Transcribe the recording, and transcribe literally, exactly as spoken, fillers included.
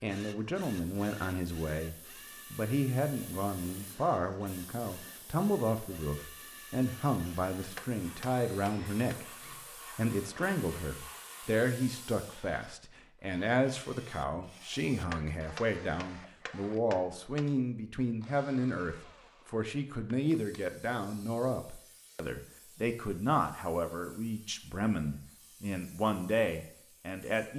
And the gentleman went on his way, but he hadn't gone far when the cow tumbled off the roof and hung by the string tied round her neck, and it strangled her. There he stuck fast, and as for the cow, she hung halfway down the wall, swinging between heaven and earth, for she could neither get down nor up. They could not, however, reach Bremen in one day, and at